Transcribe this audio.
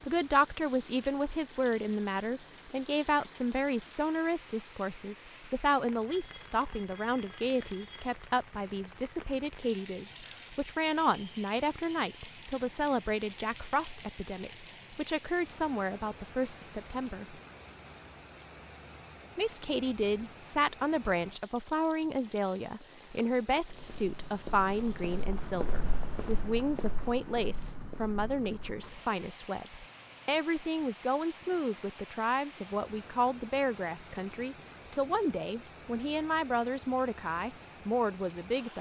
The good doctor was even with his word in the matter, and gave out some very sonorous discourses, without in the least stopping the round of gaieties kept up by these dissipated Katydids, which ran on, night after night, till the celebrated Jack Frost epidemic, which occurred somewhere about the 1st of September. Miss Katydid sat on the branch of a flowering azalea, in her best suit of fine green and silver, with wings of point lace from Mother Nature's finest web. Everything was going smooth with the tribes of what we called the Bear Grass country, till one day, when he and my brothers Mordecai, Mord was a big